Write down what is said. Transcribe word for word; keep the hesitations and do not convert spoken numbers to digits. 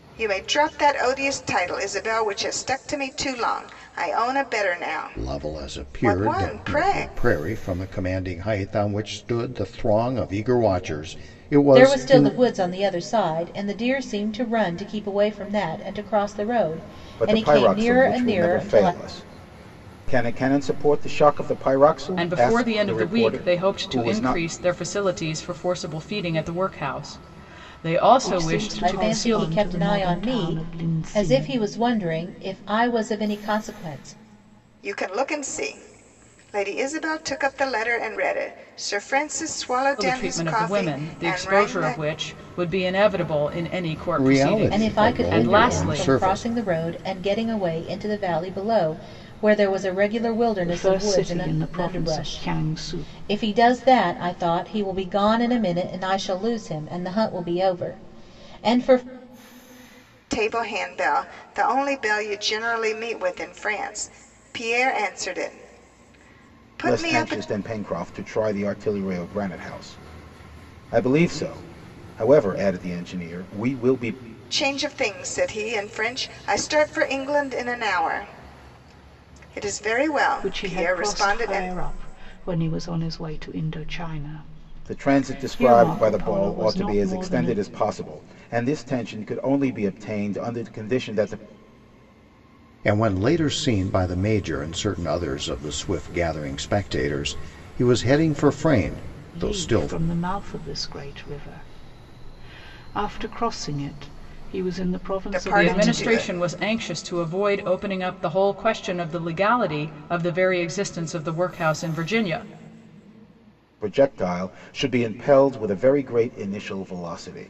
You may drop that odious title, Isabel, which has stuck to me too long. I own a better now. Level as appeared that the prairie from a commanding height on which stood the throng of eager watchers, it was there was still in... the woods on the other side, and the deer seemed to run to keep away from that and to cross the road. But and the he came nearer and nearer until I... Can a cannon support the shock of the pyroxyle? And before the end of the week, they hoped to increase their facilities for forcible feeding at the workhouse. They also wished to conceal. He kept an eye on me, as if he was wondering if I was of any consequence. You can look and see. Lady Isabel took up the letter and read it. Sir Francis swallowed down his coffee. The treatment of the women, the exposure of which would be inevitable in any court proceeding. And if I could and lastly, from crossing the road and getting away into the valley below, where there was a regular wilderness of woods and underbrush. If he does that, I thought, he will be gone in a minute, and I shall lose him, and the hunt will be over. And for table handbell, the only bell you generally meet with in France. Pierre answered it. Put Less me anxious up than Pencroft to try the artillery of Granite House. I believe so. However, added the engineer, we will be... Change of things, said he in French. I start for England in an hour. It is very well, which he Pierre had responded higher and up when he was on his way to Indochina. The transit described by the ball ought to be as extended as possible, and this tension could only be obtained under the condition that the... And when later seen by the Major and certain others of the swift-gathering spectators, he was heading for Frayne, though still... from the mouth of this great river. After crossing it, he was in the province of... The administration was anxious to avoid opening up the whole question of the legality of the very existence of the workhouse in Virginia. Projectile should be impelled with a very great initial velocity.